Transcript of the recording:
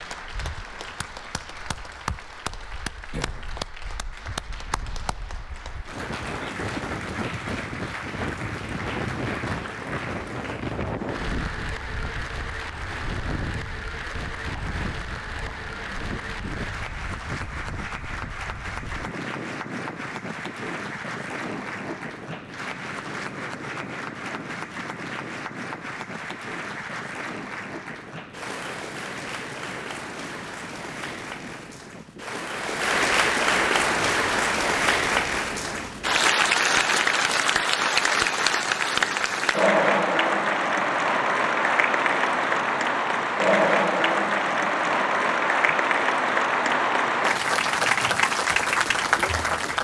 (no speech)